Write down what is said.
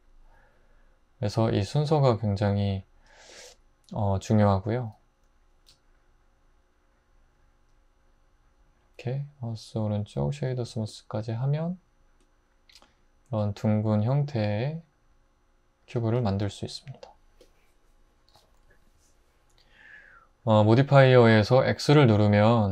그래서 이 순서가 굉장히 중요하고요. 이렇게 마우스 오른쪽 쉐이더 스무스까지 하면 이런 둥근 형태의 큐브를 만들 수 있습니다. 모디파이어에서 X를 누르면